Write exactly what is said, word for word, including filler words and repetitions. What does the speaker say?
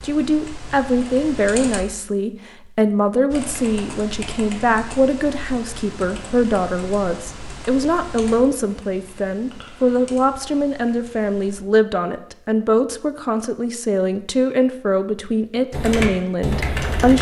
She would do everything very nicely, and Mother would see when she came back what a good housekeeper her daughter was. It was not a lonesome place then, for the lobstermen and their families lived on it, and boats were constantly sailing to and fro between it and the mainland.